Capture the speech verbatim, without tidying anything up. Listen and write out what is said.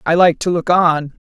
I like to look on.